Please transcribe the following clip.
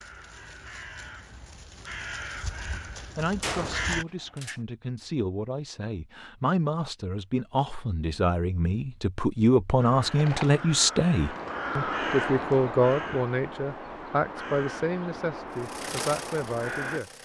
And I trust to your discretion to conceal what I say. My master has been often desiring me to put you upon asking him to let you stay. If we call God or nature, acts by the same necessity as that whereby it exists.